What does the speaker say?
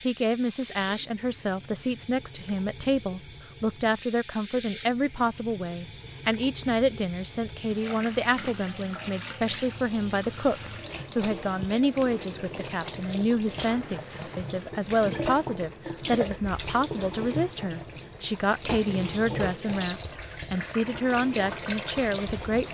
He gave Mrs. Ashe and herself the seats next to him at table, looked after their comfort in every possible way, and each night at dinner sent Katy one of the apple dumplings made specially for him by the cook, who had gone many voyages with the captain and knew his fancies, as well as positive that it was not possible to resist her. She got Katy into her dress and wraps, and seated her on deck in a chair with a great